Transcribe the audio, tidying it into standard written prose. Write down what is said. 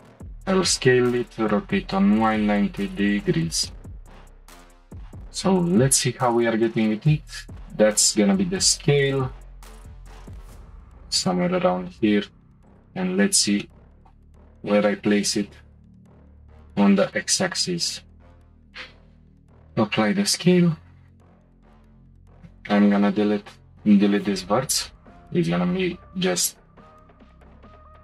I'll scale it, rotate on 190 degrees. So let's see how we are getting with it. That's gonna be the scale, somewhere around here, and let's see where I place it on the x-axis. Apply the scale. I'm gonna delete these parts. It's gonna be just